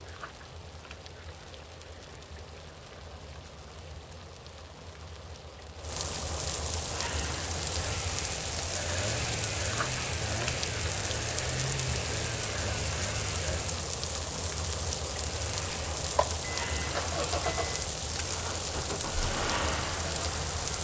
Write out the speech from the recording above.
(no speech)